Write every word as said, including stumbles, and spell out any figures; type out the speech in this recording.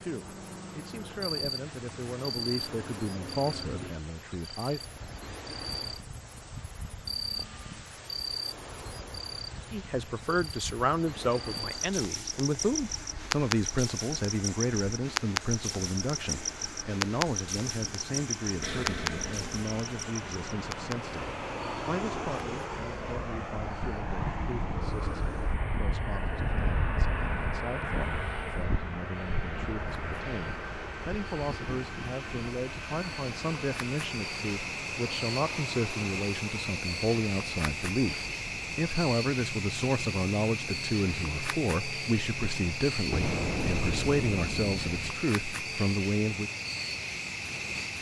Two, it seems fairly evident that if there were no beliefs, there could be no falsehood and no truth either. He has preferred to surround himself with my enemies, and with whom? Some of these principles have even greater evidence than the principle of induction, and the knowledge of them has the same degree of certainty as the knowledge of the existence of sense data. By this partly, and partly by the feeling that proof consists in correspondence to phenomena inside thought, that never known when truth is pertained, many philosophers have been led to try to find some definition of truth which shall not consist in relation to something wholly outside belief. If, however, this were the source of our knowledge that two and two are four, we should proceed differently, in persuading ourselves of its truth from the way in which